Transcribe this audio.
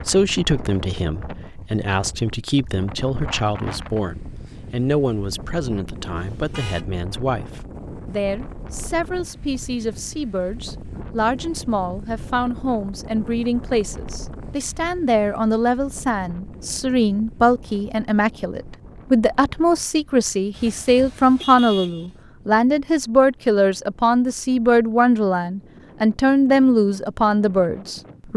So she took them to him, and asked him to keep them till her child was born, and no one was present at the time but the headman's wife. There, several species of seabirds, large and small, have found homes and breeding places. They stand there on the level sand, serene, bulky, and immaculate. With the utmost secrecy, he sailed from Honolulu, landed his bird killers upon the seabird wonderland, and turned them loose upon the birds.